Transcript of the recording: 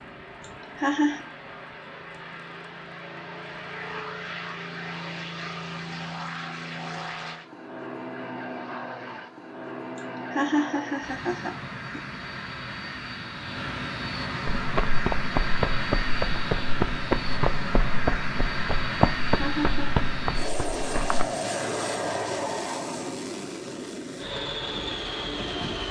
Haha. Hahaha.